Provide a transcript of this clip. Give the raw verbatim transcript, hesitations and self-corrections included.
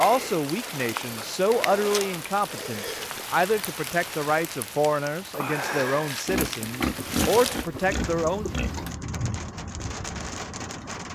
Also weak nations so utterly incompetent either to protect the rights of foreigners against their own citizens or to protect their own